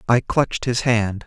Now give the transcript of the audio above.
I clutched his hand.